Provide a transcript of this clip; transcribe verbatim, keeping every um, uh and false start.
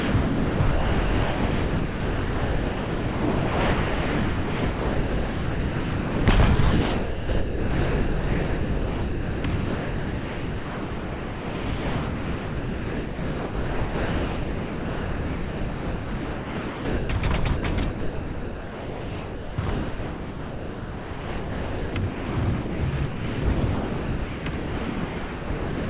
(no speech)